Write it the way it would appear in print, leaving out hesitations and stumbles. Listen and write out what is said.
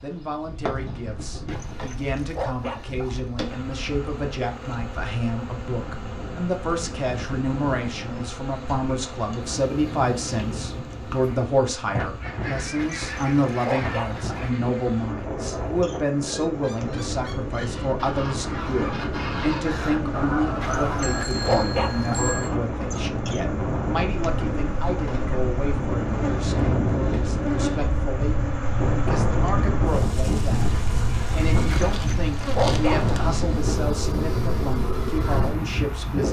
Involuntary gifts began to come occasionally in the shape of a jackknife, a ham, a book, and the first cash remuneration was from a farmer's club of 75 cents toward the horse hire. Lessons on the loving hearts and noble minds who have been so willing to sacrifice for others' good and to think only of what they could do and never of what they should get. Mighty lucky thing I didn't go away for a year, saying respectfully, because the market broke like that. And if you don't think we have to hustle to sell significant lumber to keep our own ships busy,